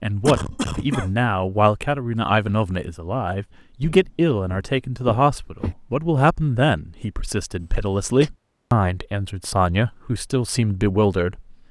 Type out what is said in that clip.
And what if even now, while Katerina Ivanovna is alive, you get ill and are taken to the hospital? What will happen then? He persisted pitilessly. Mind, answered Sonia, who still seemed bewildered.